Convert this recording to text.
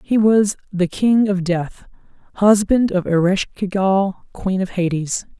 He was the king of death, husband of Ereshkigal, queen of Hades.